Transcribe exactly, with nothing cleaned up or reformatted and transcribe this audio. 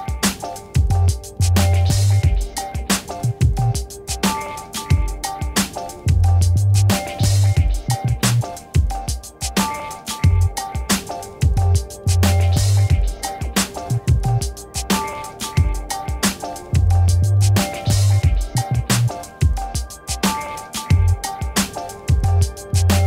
(no speech)